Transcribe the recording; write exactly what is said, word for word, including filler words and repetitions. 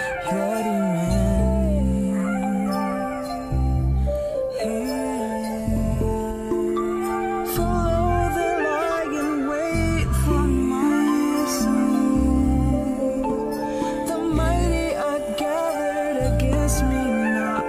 (no speech)